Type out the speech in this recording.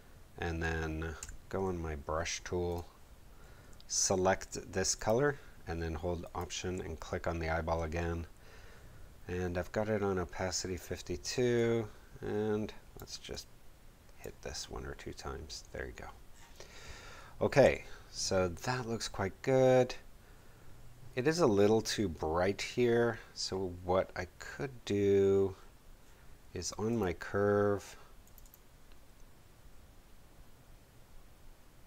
and then go on my brush tool, select this color, and then hold Option and click on the eyeball again. And I've got it on opacity 52, and let's just hit this 1 or 2 times. There you go. Okay, so that looks quite good. It is a little too bright here, so what I could do is on my curve,